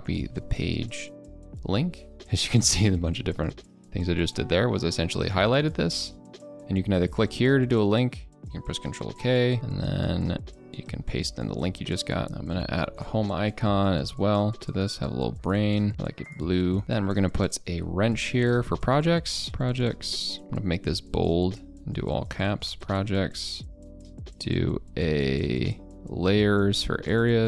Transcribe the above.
Copy the page link. As you can see, a bunch of different things I just did there was essentially highlighted this. And you can either click here to do a link, you can press Control K, and then you can paste in the link you just got. I'm gonna add a home icon as well to this, have a little brain, I like it blue. Then we're gonna put a wrench here for projects. I'm gonna make this bold and do all caps, projects. Do a layers for areas.